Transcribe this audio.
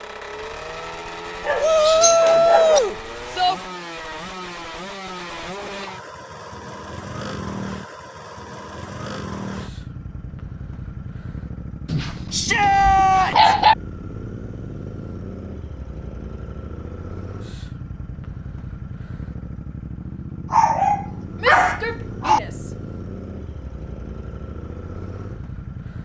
So shit! Mr. Penis.